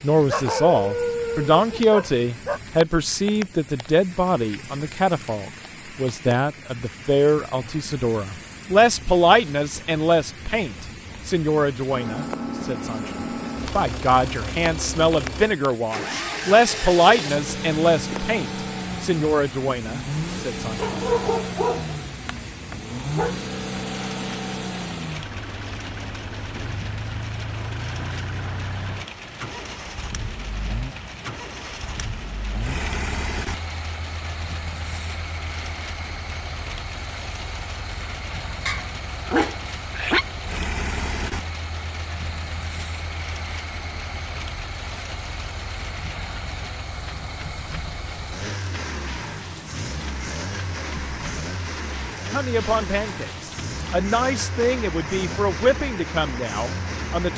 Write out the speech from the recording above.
Nor was this all, for Don Quixote had perceived that the dead body on the catafalque was that of the fair Altisidora. "Less politeness and less paint, Señora Duenna," said Sancho. "By God, your hands smell of vinegar wash." "Less politeness and less paint, Señora Duenna," said Sancho. Honey upon pancakes. A nice thing it would be for a whipping to come now on the